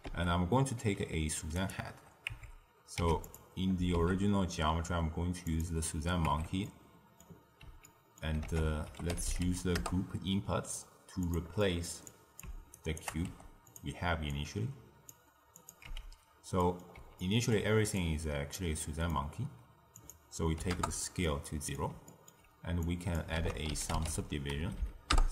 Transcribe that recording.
and I'm going to take a Suzanne head. So in the original geometry, I'm going to use the Suzanne monkey, and let's use the group inputs to replace the cube we have initially. So initially everything is actually a Suzanne monkey, so we take the scale to 0, and we can add some subdivision.